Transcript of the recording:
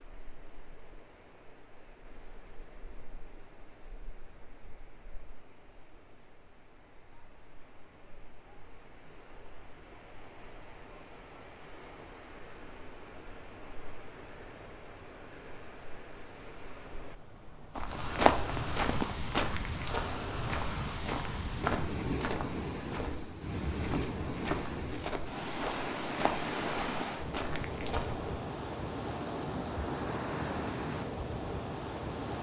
(no speech)